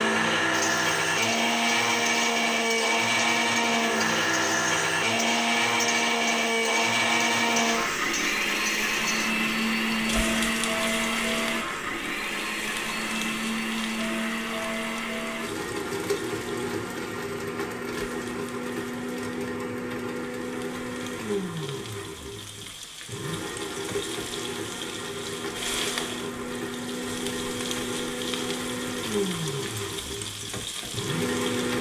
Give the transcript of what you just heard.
(no speech)